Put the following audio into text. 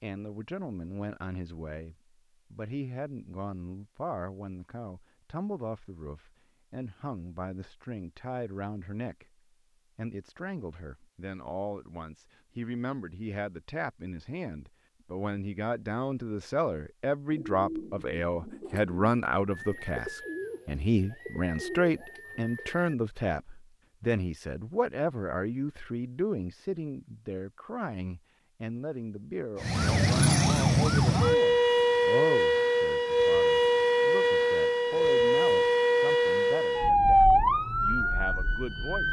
And the gentleman went on his way, but he hadn't gone far when the cow tumbled off the roof and hung by the string tied round her neck, and it strangled her. Then all at once he remembered he had the tap in his hand, but when he got down to the cellar, every drop of ale had run out of the cask, and he ran straight and turned the tap. Then he said, "Whatever are you three doing, sitting there crying and letting the beer all run all over the floor?" "Oh," says the father, "look at that horrid mallet, something better than death. You have a good voice."